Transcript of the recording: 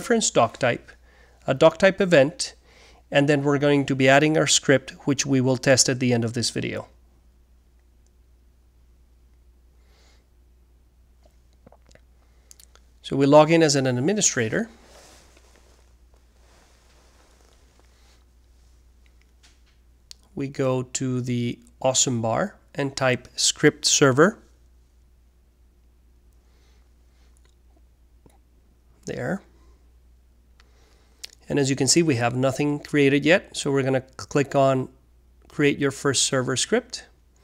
reference doc type, a doc type event, and then we're going to be adding our script, which we will test at the end of this video. So we log in as an administrator. We go to the awesome bar and type script server. There. And as you can see, we have nothing created yet. So we're going to click on create your first server script.